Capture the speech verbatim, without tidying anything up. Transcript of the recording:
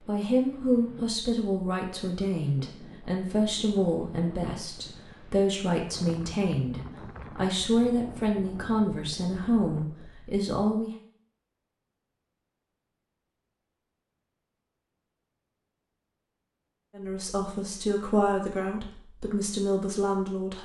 By him whom hospitable rites ordained, and first of all and best, those rites maintained, I swear that friendly converse in a home is all we generous offers to acquire the ground, but Mister Milbur's landlord